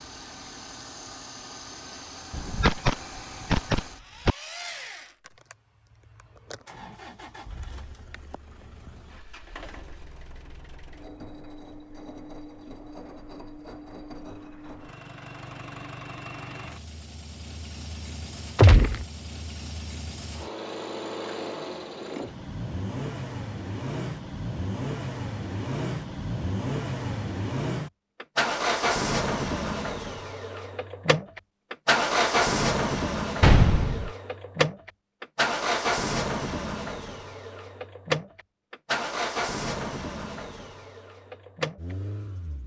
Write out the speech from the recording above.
(no speech)